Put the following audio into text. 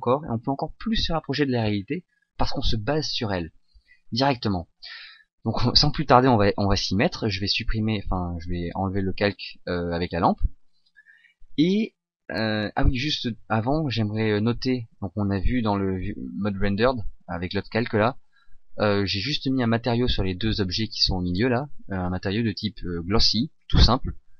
encore, et on peut encore plus se rapprocher de la réalité parce qu'on se base sur elle directement. Donc sans plus tarder, on va s'y mettre. Je vais supprimer, enfin je vais enlever le calque avec la lampe. Et ah oui, juste avant, j'aimerais noter, donc on a vu dans le mode rendered avec l'autre calque là, j'ai juste mis un matériau sur les deux objets qui sont au milieu là, un matériau de type glossy, tout simple.